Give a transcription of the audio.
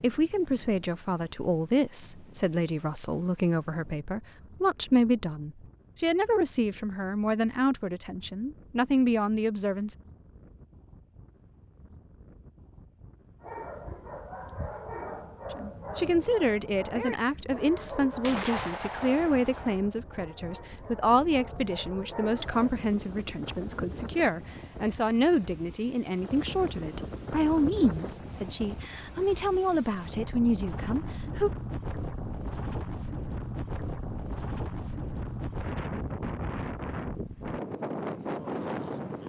"If we can persuade your father to all this," said Lady Russell, looking over her paper, "much may be done." She had never received from her more than outward attention, nothing beyond the observance She considered it as an act of indispensable duty to clear away the claims of creditors with all the expedition which the most comprehensive retrenchments could secure, and saw no dignity in anything short of it. "By all means," said she. "Only tell me all about it when you do come. Who